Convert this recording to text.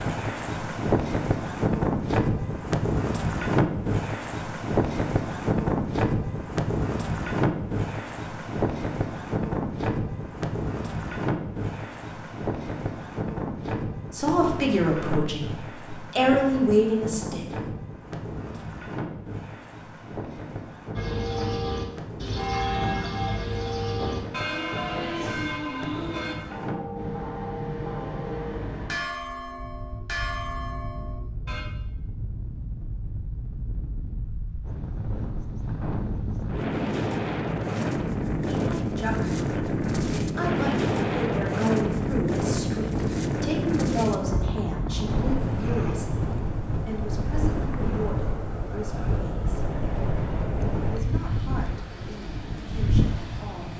Saw a figure approaching, airily waving a stick. People chuckled. I like to think they're going through this street. Taking the bellows in hand, she blew furiously, and was presently rewarded with brisk praise. It was not hard to believe in the kinship of all